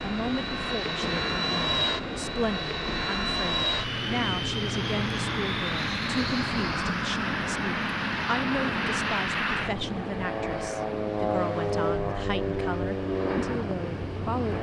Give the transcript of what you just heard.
A moment before she had been born, splendid, unafraid. Now she was again the schoolgirl, too confused and ashamed to speak. "I know you despise the profession of an actress," the girl went on with heightened color, until the followed